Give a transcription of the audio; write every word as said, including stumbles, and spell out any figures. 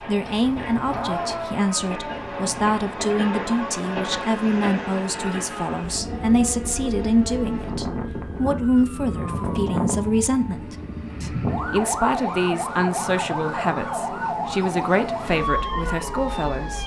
Their aim and object, he answered, was that of doing the duty which every man owes to his fellows, and they succeeded in doing it. What room further for feelings of resentment? In spite of these unsociable habits, she was a great favourite with her schoolfellows.